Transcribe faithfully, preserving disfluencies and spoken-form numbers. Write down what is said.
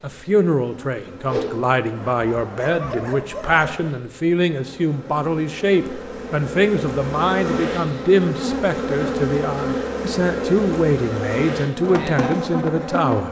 A funeral train comes gliding by your bed, in which passion and feeling assume bodily shape, and things of the mind become dim spectres to the eye. Sat two waiting maids and two attendants into the tower.